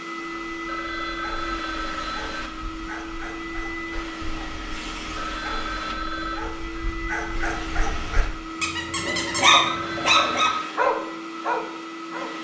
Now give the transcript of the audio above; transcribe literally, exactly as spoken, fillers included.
(no speech)